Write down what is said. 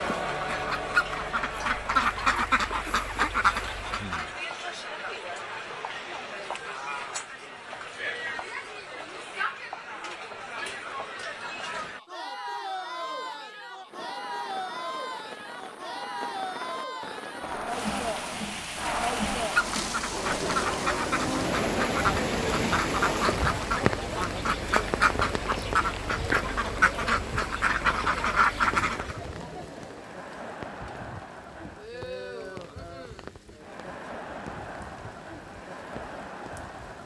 (no speech)